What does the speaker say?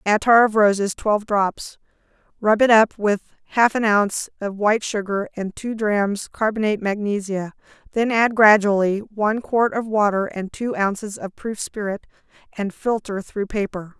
attar of roses 12 drops. Rub it up with ½ ounce of white sugar and 2 grams carbonate magnesia. Then add gradually 1 quart of water and 2 ounces of proof spirit and filter through paper.